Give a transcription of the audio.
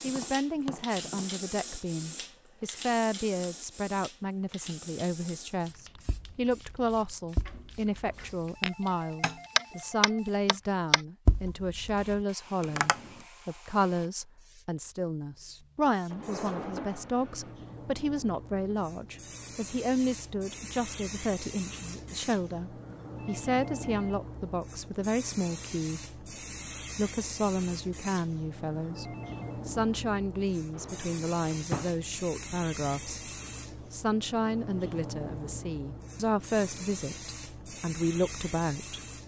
He was bending his head under the deck beam, his fair beard spread out magnificently over his chest. He looked colossal, ineffectual, and mild. The sun blazed down into a shadowless hollow of colours and stillness. Ryan was one of his best dogs, but he was not very large, as he only stood just over 30 inches at the shoulder. He said as he unlocked the box with a very small key, "Look as solemn as you can, you fellows." Sunshine gleams between the lines of those short paragraphs. Sunshine and the glitter of the sea. It was our first visit, and we looked about.